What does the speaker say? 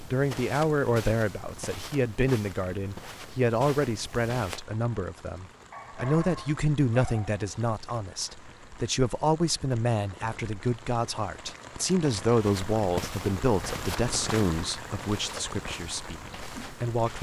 During the hour or thereabouts that he had been in the garden, he had already spread out a number of them. I know that you can do nothing that is not honest, that you have always been a man after the good God's heart. It seemed as though those walls had been built of the death stones of which the scriptures speak, and walked